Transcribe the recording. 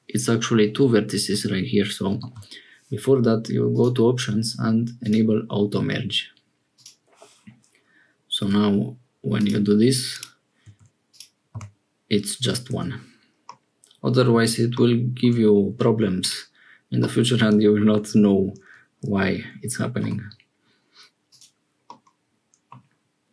it's actually 2 vertices right here. So before that, you go to options and enable auto merge. So now when you do this, it's just 1. Otherwise it will give you problems in the future and you will not know why it's happening.